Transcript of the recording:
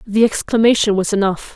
The exclamation was enough.